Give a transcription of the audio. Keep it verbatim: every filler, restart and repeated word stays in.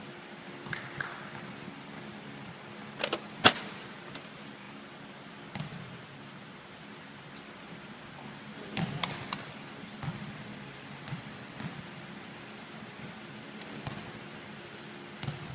(no speech)